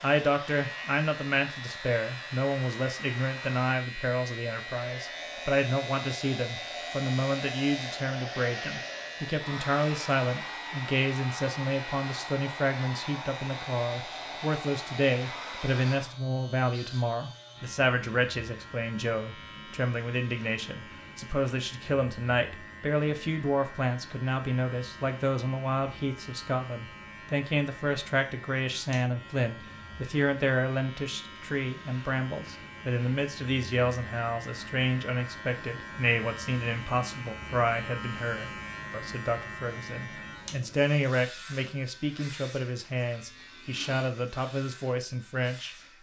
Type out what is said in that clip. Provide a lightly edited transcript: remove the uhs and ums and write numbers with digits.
"Aye, Doctor, I am not the man to despair. No one was less ignorant than I of the perils of the enterprise. But I did not want to see them, from the moment that you determined to brave them." He kept entirely silent, and gazed incessantly upon the stony fragments heaped up in the car, worthless to day, but of inestimable value to morrow. "The savage wretches!" exclaimed Joe, trembling with indignation. "Suppose they should kill him to night!" Barely a few dwarf plants could now be noticed, like those on the wild heaths of Scotland. Then came the first tract of grayish sand and flint, with here and there a lentisk tree and brambles. But in the midst of these yells and howls, a strange, unexpected, nay, what seemed an impossible, cry had been heard. Said Dr. Ferguson, and standing erect, making a speaking trumpet of his hands, he shouted at the top of his voice in French.